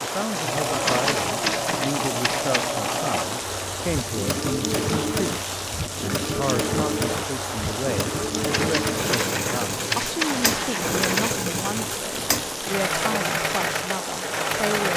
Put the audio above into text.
Sounds of horrified, mingled with shouts outside, came to us from the city streets, and as cars constantly hastening away, the rest of the out. Often when we think we are not in one place, we are silent quite another, failure